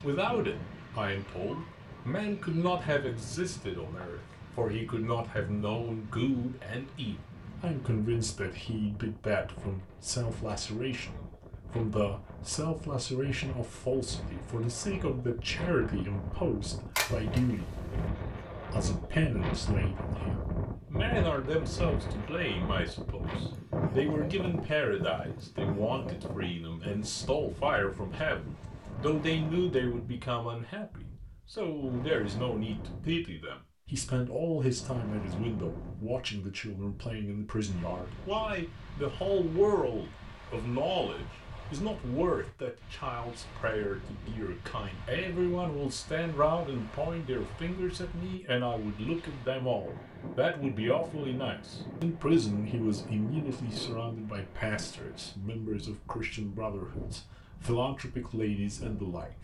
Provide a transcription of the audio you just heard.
Without it, I am told, man could not have existed on Earth, for he could not have known good and evil. I am convinced that he did that from self-laceration, from the self-laceration of falsity for the sake of the charity imposed by duty, as a penance laid on him. Men are themselves to blame, I suppose. They were given paradise, they wanted freedom, and stole fire from heaven, though they knew they would become unhappy, so there is no need to pity them. He spent all his time at his window, watching the children playing in the prison yard. Why, the whole world of knowledge is not worth that child's prayer to dear kind. Everyone will stand round and point their fingers at me, and I would look at them all. That would be awfully nice. In prison, he was immediately surrounded by pastors, members of Christian brotherhoods, philanthropic ladies, and the like.